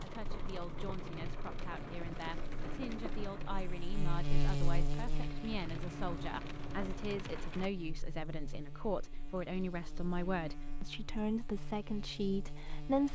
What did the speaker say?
A touch of the old jauntiness cropped out here and there. A tinge of the old irony marred his otherwise perfect mien as a soldier. As it is, it's of no use as evidence in a court, for it only rests on my word." She turned the second sheet, then